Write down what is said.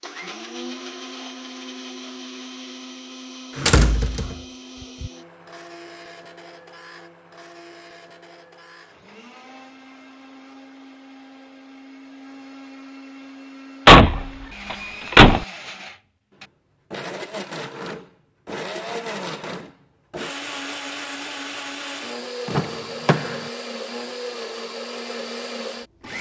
(no speech)